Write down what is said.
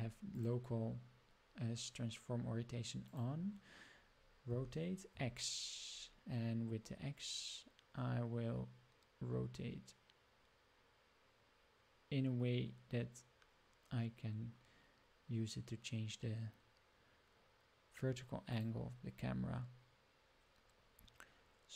have local as transform orientation on, rotate X, and with the X I will rotate in a way that I can use it to change the vertical angle of the camera.